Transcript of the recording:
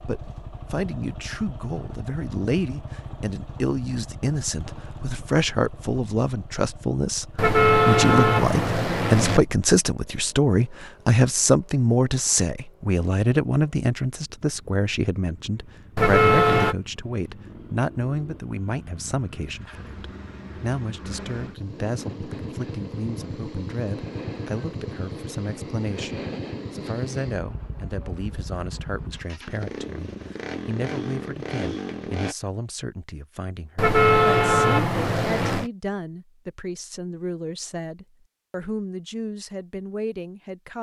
But finding you true gold, a very lady, and an ill-used innocent, with a fresh heart full of love and trustfulness, which you look like, and is quite consistent with your story, I have something more to say. We alighted at one of the entrances to the square she had mentioned, where I directed the coach to wait, not knowing but that we might have some occasion for it. Now much disturbed and dazzled with the conflicting gleams of hope and dread, I looked at her for some explanation. So far as I know, and I believe his honest heart was transparent to me, he never wavered again in his solemn certainty of finding her. But something had to be done, the priests and the rulers said, for whom the Jews had been waiting had come.